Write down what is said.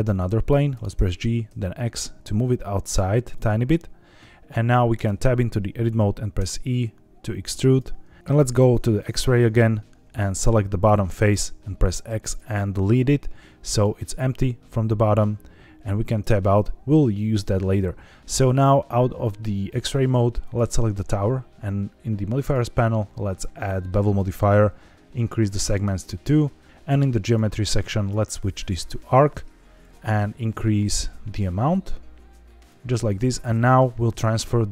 Add another plane, let's press G, then X to move it outside a tiny bit. And now we can tab into the edit mode and press E to extrude. And let's go to the X-ray again and select the bottom face and press X and delete it so it's empty from the bottom, and we can tab out. We'll use that later. So now out of the X-ray mode, let's select the tower, and in the modifiers panel let's add bevel modifier, increase the segments to 2, and in the geometry section let's switch this to arc and increase the amount just like this. And now we'll transfer